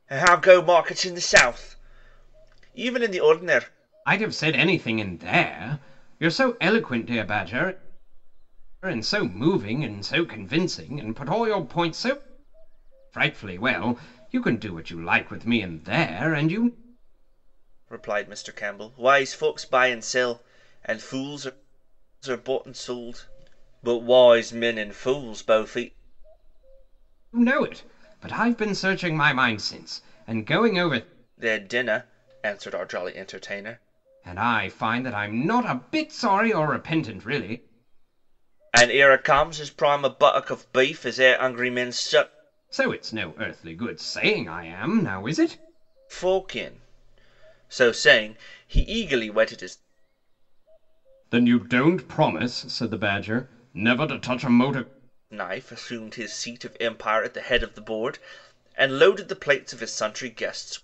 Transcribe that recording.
And how go markets in the south? Even in the ordinary? I'd have said anything in there. You're so eloquent, dear Badger, and so moving and so convincing, and put all your points so frightfully well, you can do what you like with me in there, and you... replied Mr. Campbell. Wise folks buy and sell, and fools are bought and sold. But wise men and fools both eat. You know it, but I've been searching my mind since, and going over their dinner, answered our jolly entertainer. And I find that I'm not a bit sorry or repentant, really. And here it comes as prime a buttock of beef as e'er hungry men suck. So it's no earthly good saying I am, now is it? Falkin. So saying, he eagerly wetted his... Then you don't promise, said the Badger, never to touch a motor... Knife assumed his seat of empire at the head of the board, and loaded the plates of his sundry guests